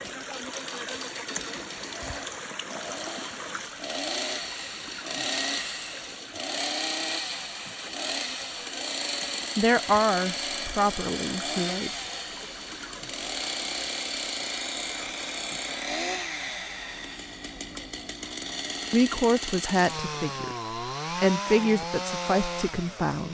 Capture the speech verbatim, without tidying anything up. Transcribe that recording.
There are properly like recourse was had to figures, and figures but sufficed to confound.